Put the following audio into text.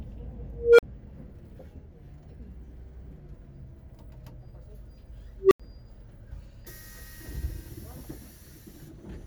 (no speech)